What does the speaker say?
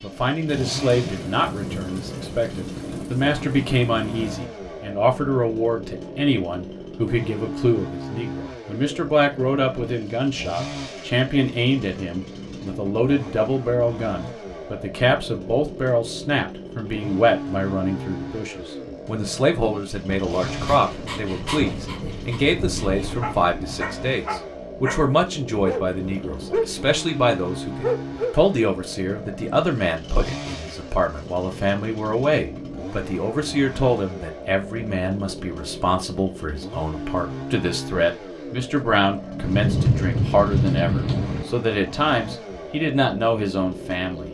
But finding that his slave did not return as expected, the master became uneasy and offered a reward to anyone who could give a clue of his Negro. When Mr. Black rode up within gunshot, Champion aimed at him with a loaded double-barrel gun, but the caps of both barrels snapped from being wet by running through the bushes. When the slaveholders had made a large crop, they were pleased, and gave the slaves from 5 to 6 days, which were much enjoyed by the Negroes, especially by those who told the overseer that the other man put it in his apartment while the family were away. But the overseer told him that every man must be responsible for his own apartment. To this threat, Mr. Brown commenced to drink harder than ever, so that at times he did not know his own family.